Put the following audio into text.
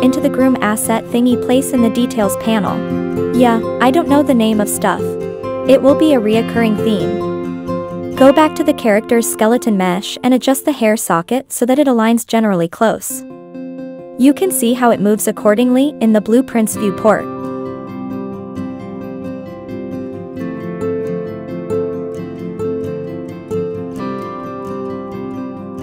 into the groom asset thingy place in the details panel. Yeah, I don't know the name of stuff. It will be a reoccurring theme. Go back to the character's skeleton mesh and adjust the hair socket so that it aligns generally close. You can see how it moves accordingly in the blueprints viewport.